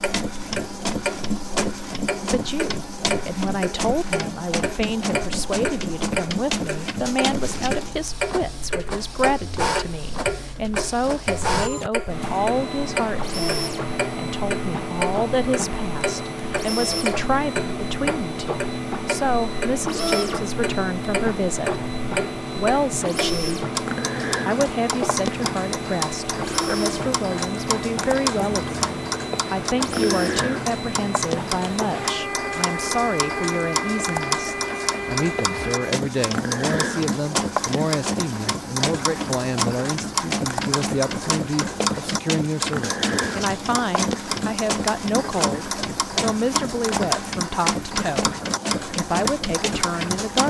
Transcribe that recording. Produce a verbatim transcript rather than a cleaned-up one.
But you, and when I told him I would fain have persuaded you to come with me, the man was out of his wits with his gratitude to me, and so has laid open all his heart to me, and told me all that has passed, and was contriving between you two. So Missus Jewkes is returned from her visit. Well, said she, I would have you set your heart at rest, for Mister Williams will do very well of you. I think you are too apprehensive by much. I am sorry for your uneasiness. I meet them, sir, every day, and the more I see of them, the more I esteem them, and the more grateful I am that our institutions give us the opportunity of securing their service. And I find I have got no cold, though miserably wet from top to toe. If I would take a turn in the garden,